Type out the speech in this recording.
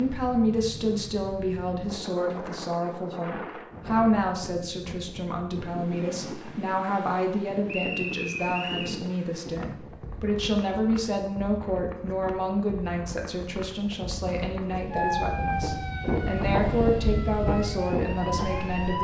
Then Palomides stood still and beheld his sword with a sorrowful heart. How now, said Sir Tristram unto Palomides, now have I thee at advantage as thou hadst me this day. But it shall never be said in no court nor among good knights that Sir Tristram shall slay any knight that is weaponless. And therefore take thou thy sword, and let us make an end of this fight.